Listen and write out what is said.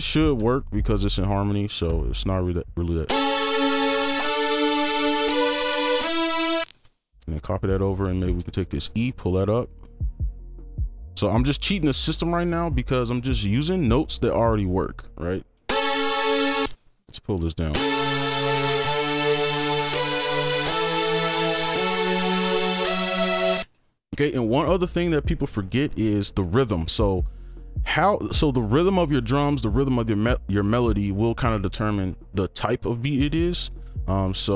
should work because it's in harmony, so it's not really that. And then copy that over, and maybe we can take this E, pull that up. So I'm just cheating the system right now because I'm just using notes that already work, right? Let's pull this down. Okay, and one other thing that people forget is the rhythm. So the rhythm of your drums, the rhythm of your melody will kind of determine the type of beat it is. So